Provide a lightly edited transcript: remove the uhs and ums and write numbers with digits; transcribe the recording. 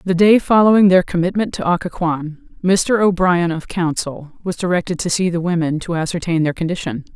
The day following their commitment to Occoquan, Mr. O'Brien of Council was directed to see the women to ascertain their condition.